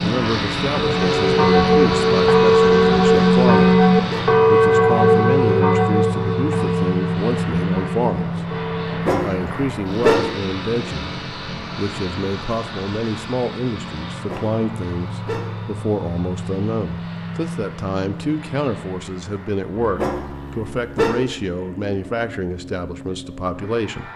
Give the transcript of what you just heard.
A number of establishments has been increased by specialists in Czech farming, which has caused many industries to produce the things once made on farms. By increasing wealth and invention, which has made possible many small industries supplying things before almost unknown. Since that time, two counterforces have been at work to affect the ratio of manufacturing establishments to population.